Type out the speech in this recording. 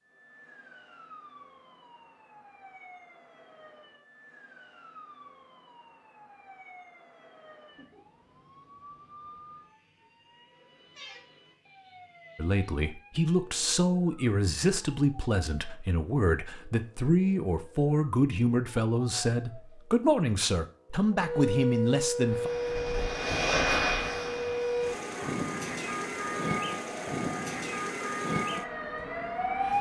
Lately, he looked so irresistibly pleasant, in a word, that 3 or 4 good-humored fellows said, "Good morning, sir. Come back with him in less than 5.